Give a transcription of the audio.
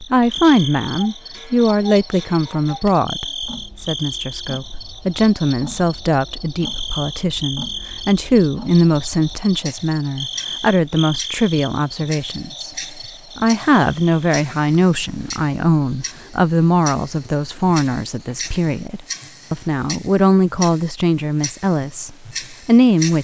"I find, ma'am, you are lately come from abroad," said Mr. Scope, a gentleman self-dubbed a deep politician, and who, in the most sententious manner, uttered the most trivial observations. "I have no very high notion, I own, of the morals of those foreigners at this period. Now would only call the stranger Miss Ellis, a name which,